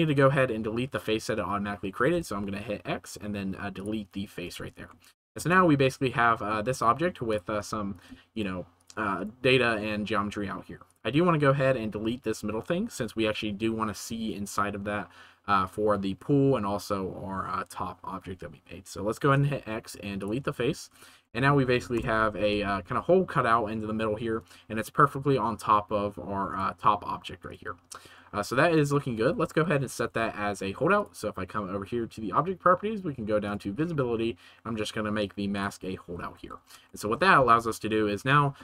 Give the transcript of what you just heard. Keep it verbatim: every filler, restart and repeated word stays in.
need to go ahead and delete the face that it automatically created. So I'm going to hit X and then uh, delete the face right there. And so now we basically have uh, this object with uh, some, you know, uh, data and geometry out here. I do want to go ahead and delete this middle thing since we actually do want to see inside of that uh, for the pool and also our uh, top object that we made. So let's go ahead and hit X and delete the face. And now we basically have a uh, kind of hole cut out into the middle here, and it's perfectly on top of our uh, top object right here. Uh, so that is looking good. Let's go ahead and set that as a holdout. So if I come over here to the object properties, we can go down to visibility. I'm just going to make the mask a holdout here. And so what that allows us to do is now